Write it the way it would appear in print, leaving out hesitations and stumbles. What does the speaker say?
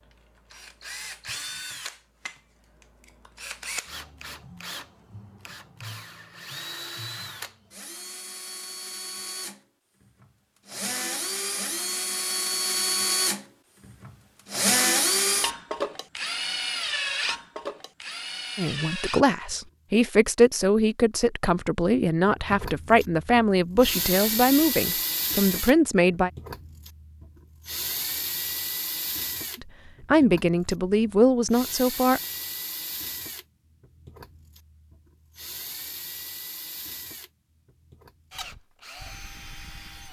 I want the glass. He fixed it so he could sit comfortably and not have to frighten the family of Bushytails by moving. From the prints made by... I'm beginning to believe Will was not so far...